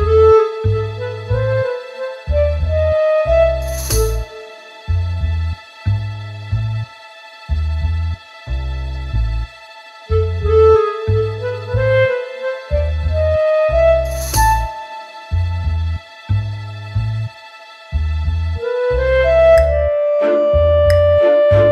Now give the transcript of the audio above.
(no speech)